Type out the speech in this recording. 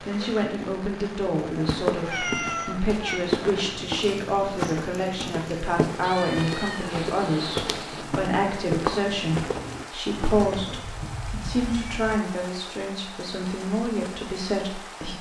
Then she went and opened the door with a sort of impetuous wish to shake off the recollection of the past hour in the company of others, by an active exertion. She paused, and seemed to try and very strange for something more yet to be said.